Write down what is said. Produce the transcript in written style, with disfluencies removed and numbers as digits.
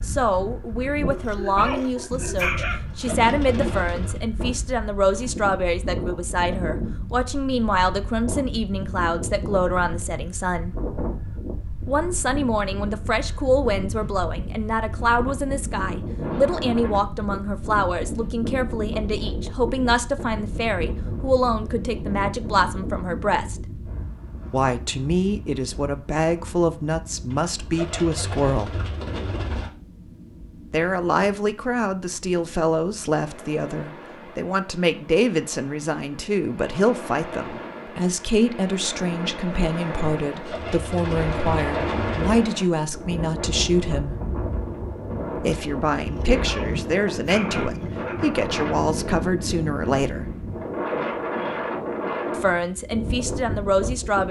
So, weary with her long and useless search, she sat amid the ferns and feasted on the rosy strawberries that grew beside her, watching meanwhile the crimson evening clouds that glowed around the setting sun. One sunny morning when the fresh, cool winds were blowing and not a cloud was in the sky, little Annie walked among her flowers, looking carefully into each, hoping thus to find the fairy who alone could take the magic blossom from her breast. Why, to me it is what a bag full of nuts must be to a squirrel. They're a lively crowd, the Steel fellows, laughed the other. They want to make Davidson resign too, but he'll fight them. As Kate and her strange companion parted, the former inquired, "Why did you ask me not to shoot him?" "If you're buying pictures, there's an end to it. You get your walls covered sooner or later." Ferns and feasted on the rosy strawberries